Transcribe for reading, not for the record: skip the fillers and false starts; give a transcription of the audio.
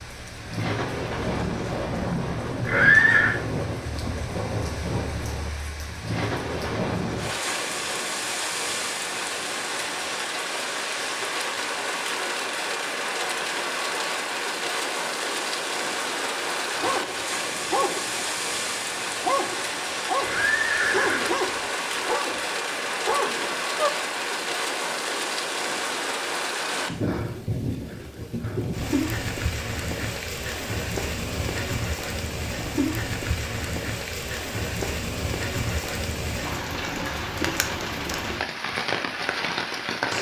(no speech)